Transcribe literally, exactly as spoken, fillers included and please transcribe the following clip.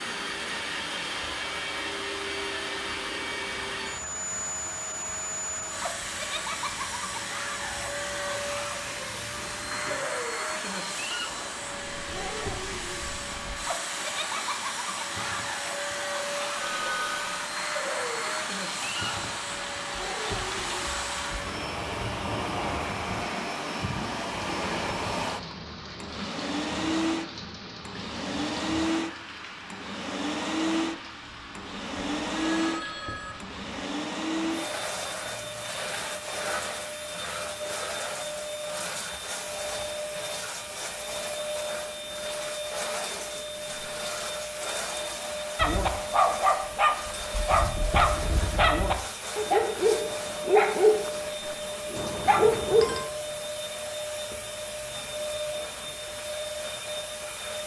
(no speech)